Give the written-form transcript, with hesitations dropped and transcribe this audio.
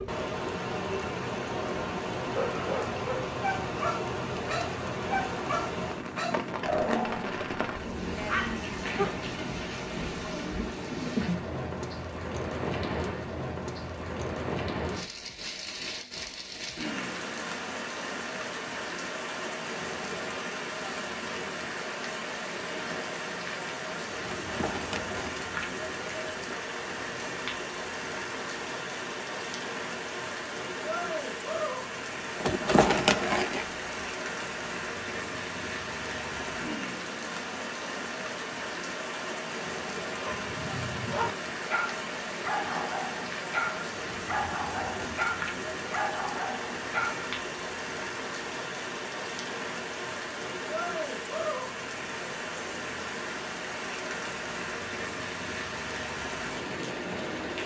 (no speech)